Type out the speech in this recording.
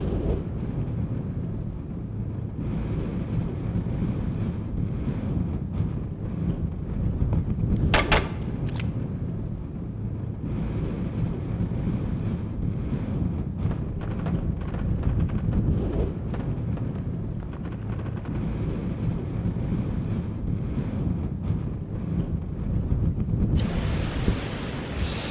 (no speech)